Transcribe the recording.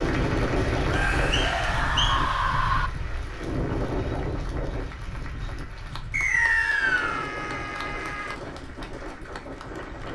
(no speech)